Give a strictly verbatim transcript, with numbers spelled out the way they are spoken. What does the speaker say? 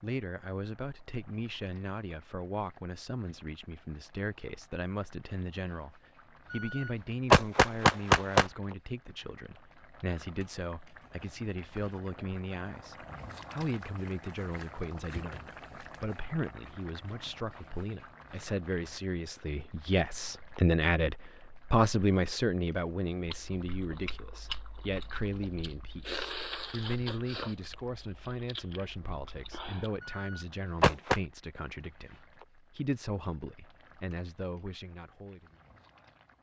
Later, I was about to take Misha and Nadia for a walk when a summons reached me from the staircase that I must attend the general. He began by deigning to inquire of me where I was going to take the children, and as he did so, I could see that he failed to look me in the eyes. How he had come to make the general's acquaintance I do not know, but apparently he was much struck with Polina. I said very seriously, "Yes," and then added, "Possibly my certainty about winning may seem to you ridiculous, yet pray leave me in peace." Ruminatingly, he discoursed on finance and Russian politics, and though at times the general made feints to contradict him, he did so humbly, and as though wishing not wholly to be